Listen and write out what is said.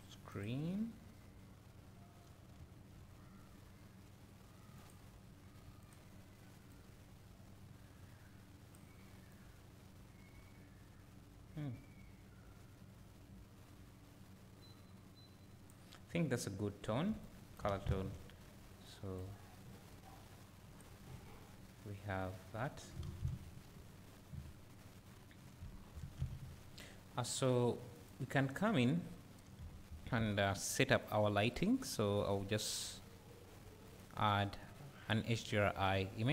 Screen. I think that's a good tone, color tone. So we have that. So we can come in and set up our lighting. So I'll just add an HDRI image.